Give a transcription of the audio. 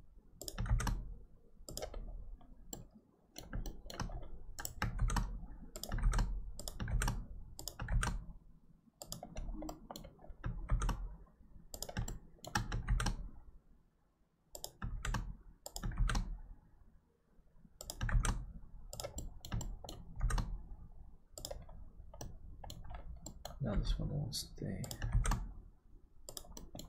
Now this one won't stay.